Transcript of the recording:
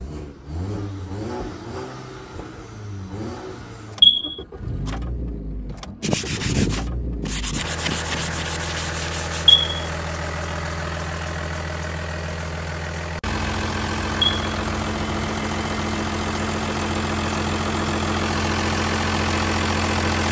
(no speech)